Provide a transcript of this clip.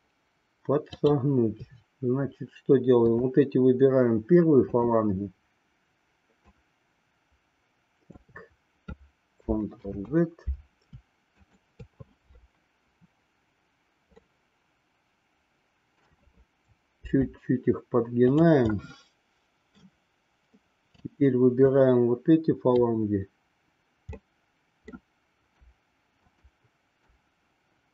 подсогнуть. Значит, что делаем? Вот эти выбираем первые фаланги. Ctrl-Z. Чуть-чуть их подгинаем. Теперь выбираем вот эти фаланги.